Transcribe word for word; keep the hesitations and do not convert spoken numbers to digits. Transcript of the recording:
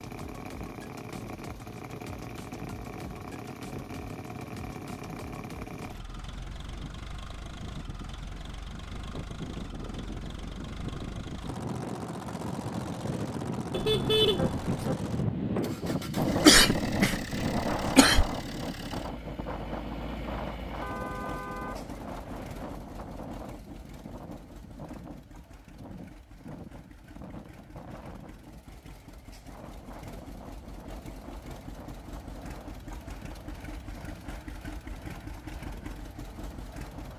(no speech)